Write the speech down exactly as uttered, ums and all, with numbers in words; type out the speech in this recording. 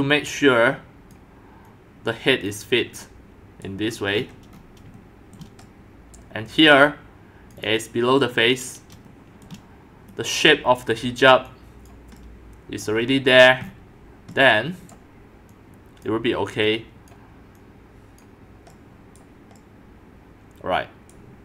to make sure the head is fit in this way. And here is below the face. The shape of the hijab is already there. Then it will be okay. Alright.